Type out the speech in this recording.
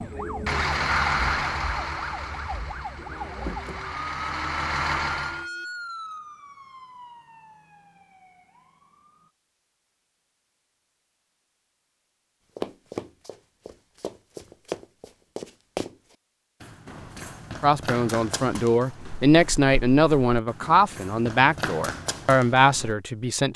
Crossbones on the front door, and next night another one of a coffin on the back door. Our ambassador to be sent